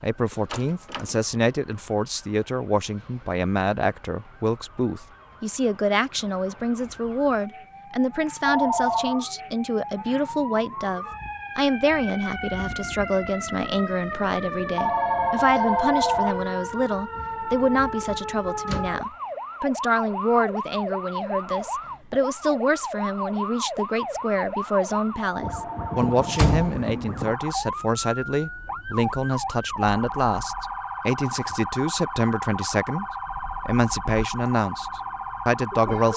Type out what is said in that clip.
April 14th, assassinated in Ford's Theater, Washington, by a mad actor, Wilkes Booth. You see, a good action always brings its reward, and the prince found himself changed into a beautiful white dove. I am very unhappy to have to struggle against my anger and pride every day. If I had been punished for them when I was little, they would not be such a trouble to me now. Prince Darling roared with anger when he heard this, but it was still worse for him when he reached the great square before his own palace. When watching him in 1830, said foresightedly, Lincoln has touched land at last. 1862, September 22nd, Emancipation announced. Cited Doggerel